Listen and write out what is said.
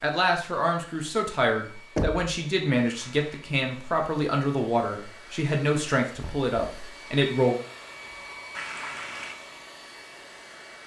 At last, her arms grew so tired that when she did manage to get the can properly under the water, she had no strength to pull it up, and it rolled